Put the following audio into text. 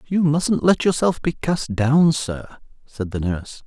"You mustn't let yourself be cast down, sir," said the nurse.